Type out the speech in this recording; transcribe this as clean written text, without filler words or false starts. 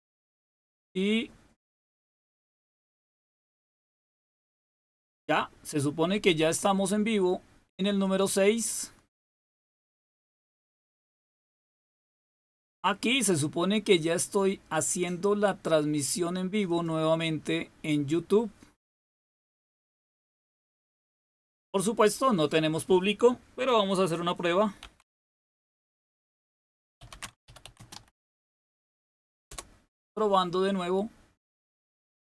Y ya, se supone que ya estamos en vivo en el número 6. Aquí se supone que ya estoy haciendo la transmisión en vivo nuevamente en YouTube. Por supuesto, no tenemos público, pero vamos a hacer una prueba. Probando de nuevo.